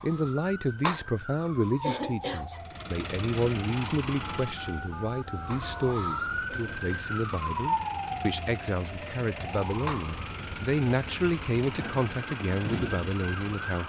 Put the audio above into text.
In the light of these profound religious teachings, may anyone reasonably question the right of these stories to a place in the Bible? Which exiles were carried to Babylonia, they naturally came into contact again with the Babylonian account